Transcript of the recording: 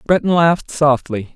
Breton laughed softly.